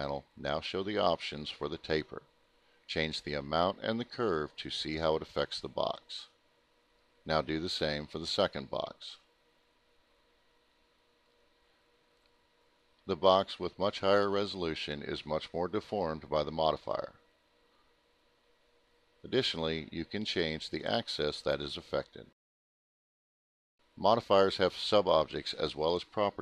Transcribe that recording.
panel now show the options for the taper. Change the amount and the curve to see how it affects the box. Now do the same for the second box. The box with much higher resolution is much more deformed by the modifier. Additionally, you can change the axis that is affected. Modifiers have sub-objects as well as properties